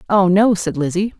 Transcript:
"Oh, no," said Lizzie.